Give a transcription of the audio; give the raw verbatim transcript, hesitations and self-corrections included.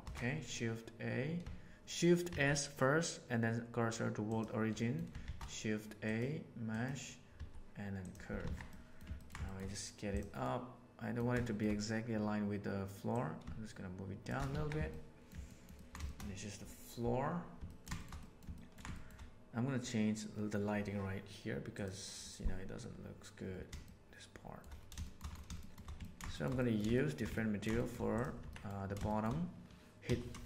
Okay, Shift A, Shift S first, and then cursor to world origin. Shift A, mesh, and then curve. Now I just get it up. I don't want it to be exactly aligned with the floor. I'm just gonna move it down a little bit. This is the floor. I'm gonna change the lighting right here because you know it doesn't look good, this part. So I'm gonna use different material for uh, the bottom. Hit